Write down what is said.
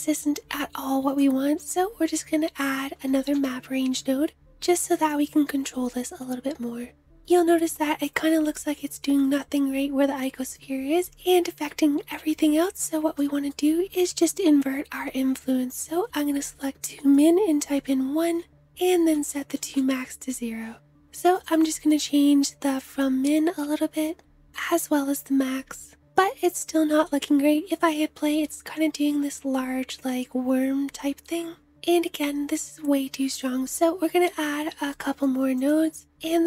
This isn't at all what we want, so we're just going to add another map range node just so that we can control this a little bit more. You'll notice that it kind of looks like it's doing nothing right where the icosphere is and affecting everything else. So what we want to do is just invert our influence. So I'm going to select 2 min and type in 1 and then set the 2 max to 0. So I'm just going to change the from min a little bit as well as the max. But it's still not looking great. If I hit play, it's kind of doing this large like worm type thing. And again, this is way too strong. So we're going to add a couple more nodes and